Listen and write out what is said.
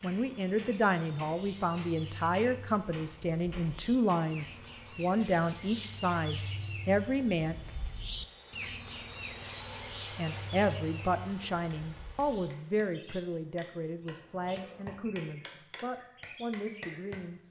When we entered the dining hall, we found the entire company standing in 2 lines, one down each side, every man and every button shining. The hall was very prettily decorated with flags and accoutrements, but one missed the greens.